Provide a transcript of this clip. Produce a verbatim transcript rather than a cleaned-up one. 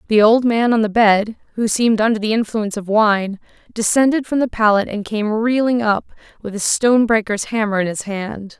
The old man on the bed, who seemed under the influence of wine, descended from the pallet and came reeling up with a stonebreaker's hammer in his hand.